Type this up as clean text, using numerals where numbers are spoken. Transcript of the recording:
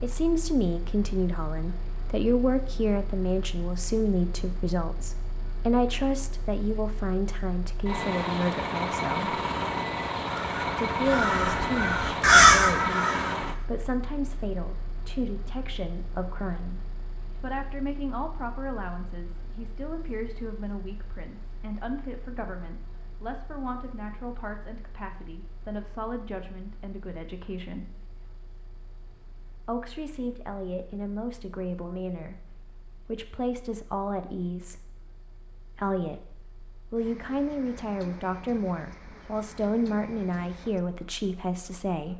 "It seems to me," continued Hallen, "that your work here at the Mansion will soon lead to results, and I trust that you will find time to consider the murder also." The theory was too much a very easy, but sometimes fatal, to detection of crime. But after making all proper allowances, he still appears to have been a weak prince, and unfit for government, less for want of natural parts and capacity, than of solid judgment and a good education. Oakes received Elliot in a most agreeable manner, which placed us all at ease. "Elliot, will you kindly retire with Dr. Moore, while Stone, Martin and I hear what the chief has to say?"